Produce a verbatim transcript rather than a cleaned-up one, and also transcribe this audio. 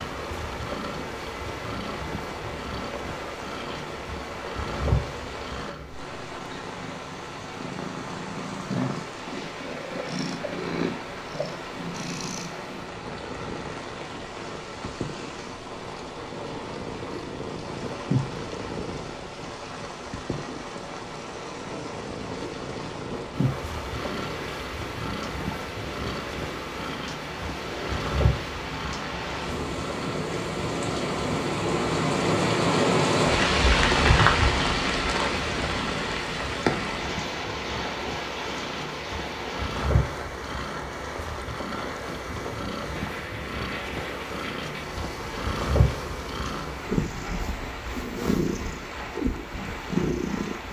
(no speech)